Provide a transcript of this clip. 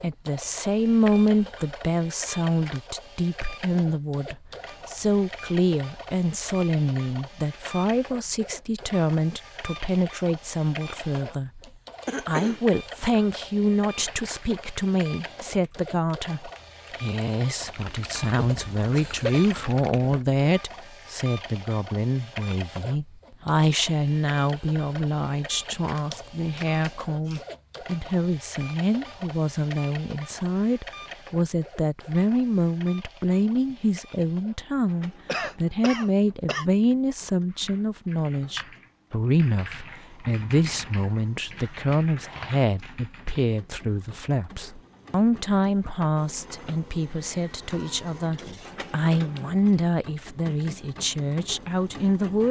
At the same moment the bell sounded deep in the wood, so clear and solemnly that 5 or 6 determined to penetrate somewhat further. "I will thank you not to speak to me," said the garter. "Yes, but it sounds very true for all that," said the goblin gravely. "I shall now be obliged to ask the hair-comb." And Harisarman, who was alone inside, was at that very moment blaming his own tongue that had made a vain assumption of knowledge. Sure enough, at this moment the colonel's head appeared through the flaps. Long time passed, and people said to each other, "I wonder if there is a church out in the woods."